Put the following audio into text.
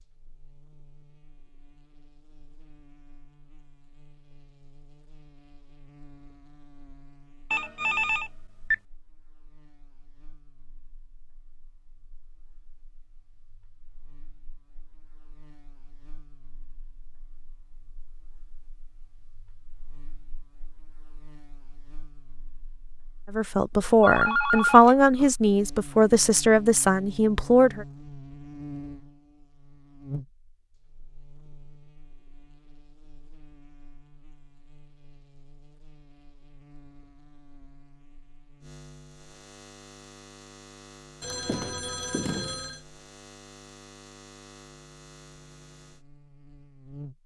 Never felt before, and falling on his knees before the Sister of the Sun, he implored her.